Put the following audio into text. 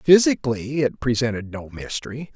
Physically, it presented no mystery.